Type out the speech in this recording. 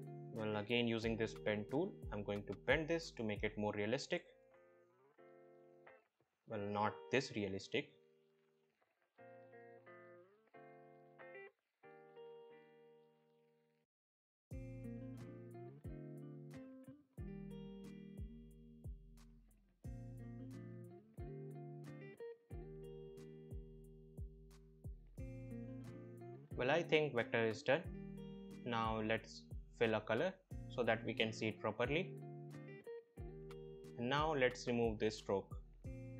Well, again using this bend tool, I'm going to bend this to make it more realistic. Well, not this realistic. Well, I think vector is done. Now let's fill a color so that we can see it properly. And now let's remove this stroke.